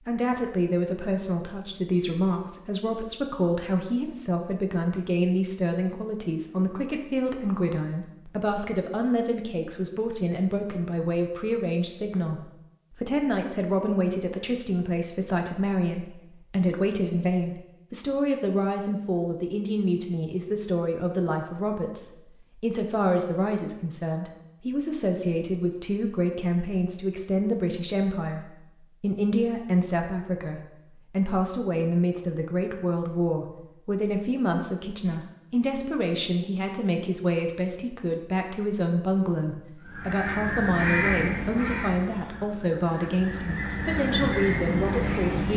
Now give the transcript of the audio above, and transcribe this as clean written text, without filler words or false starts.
Undoubtedly, there was a personal touch to these remarks, as Roberts recalled how he himself had begun to gain these sterling qualities on the cricket field and gridiron. A basket of unleavened cakes was brought in and broken by way of pre-arranged signal. For 10 nights had Robin waited at the trysting place for sight of Marian, and had waited in vain. The story of the rise and fall of the Indian Mutiny is the story of the life of Roberts. Insofar as the rise is concerned, he was associated with 2 great campaigns to extend the British Empire, in India and South Africa, and passed away in the midst of the Great World War, within a few months of Kitchener. In desperation, he had to make his way as best he could back to his own bungalow, about half a mile away, only to find that also barred against him. Potential reason Roberts' horse